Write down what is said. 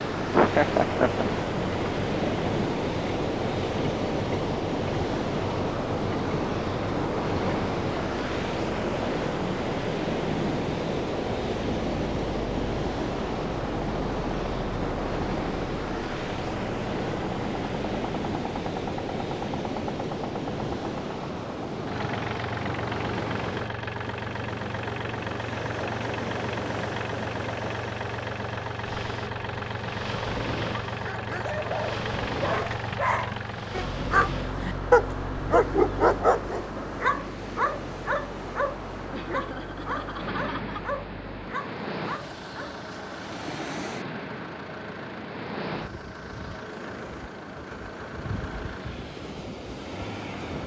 (no speech)